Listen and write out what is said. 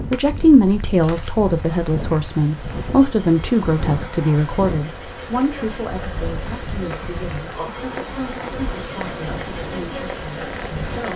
rejecting many tales told of the Headless Horseman, most of them too grotesque to be recorded. One truthful episode